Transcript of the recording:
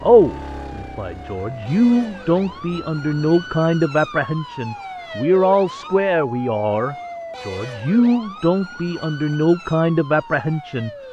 "Oh," replied George, "you don't be under no kind of apprehension. We're all square, we are. George, you don't be under no kind of apprehension.